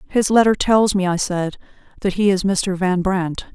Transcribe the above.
"His letter tells me," I said, "that he is Mr. Van Brandt."